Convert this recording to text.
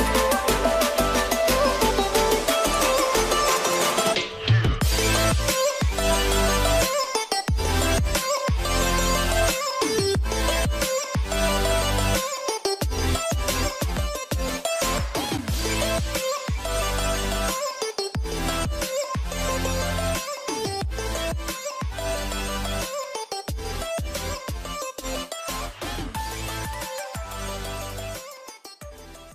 (no speech)